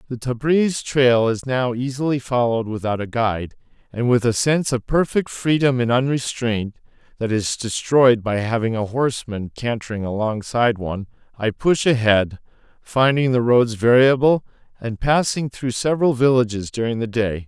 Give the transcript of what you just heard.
The Tabriz Trail is now easily followed without a guide, and with a sense of perfect freedom and unrestraint that is destroyed by having a horseman cantering alongside one, I push ahead, finding the roads variable and passing through several villages during the day,